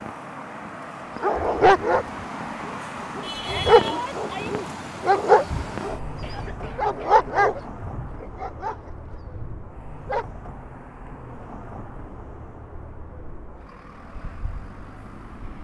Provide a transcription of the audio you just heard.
(no speech)